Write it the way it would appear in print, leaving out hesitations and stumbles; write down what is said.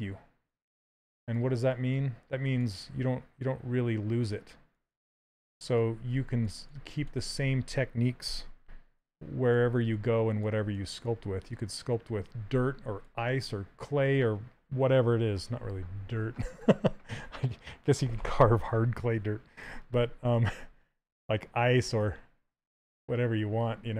you. And what does that mean? That means you don't really lose it. So you can keep the same techniques wherever you go and whatever you sculpt with. You could sculpt with dirt or ice or clay or whatever it is. Not really dirt. I guess you could carve hard clay dirt, but like ice or whatever you want, you know.